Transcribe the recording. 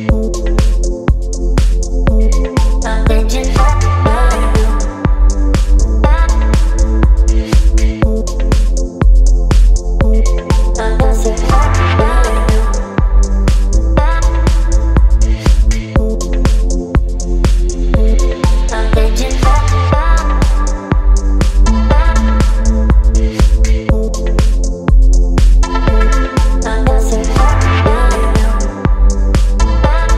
(no speech)